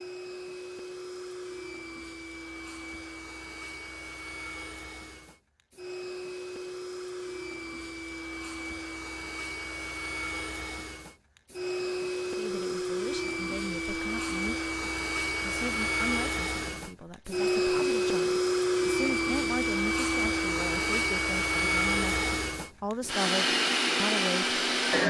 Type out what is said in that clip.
All discovered, not awake,